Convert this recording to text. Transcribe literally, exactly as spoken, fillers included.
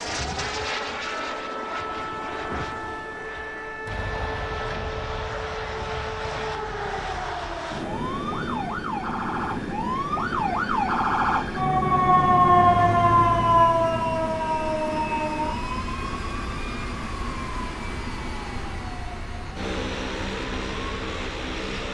(no speech)